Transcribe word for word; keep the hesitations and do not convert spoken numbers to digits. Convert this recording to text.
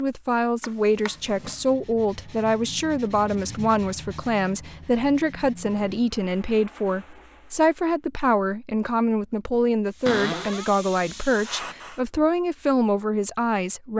with files of waiters' checks so old that I was sure the bottomest one was for clams that Hendrik Hudson had eaten and paid for. Cypher had the power, in common with Napoleon the Third and the goggle-eyed Perch, of throwing a film over his eyes